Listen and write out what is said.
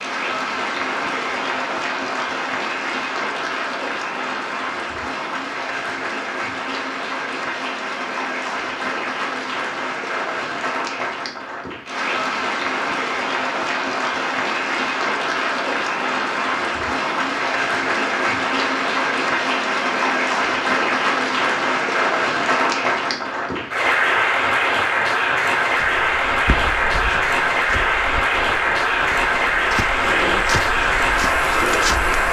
(no speech)